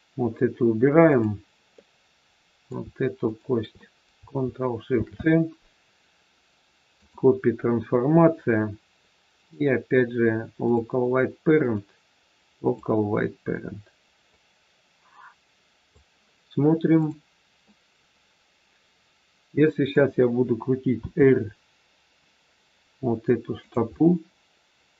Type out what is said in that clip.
Вот эту убираем. Вот эту кость. Ctrl-Shift-C. Копи трансформация. И опять же Local White Parent. Local White Parent. Смотрим. Если сейчас я буду крутить R, вот эту стопу,